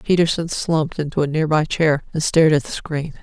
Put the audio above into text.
Peterson slumped into a nearby chair and stared at the screen.